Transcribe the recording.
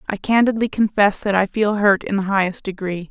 I candidly confess that I feel hurt in the highest degree.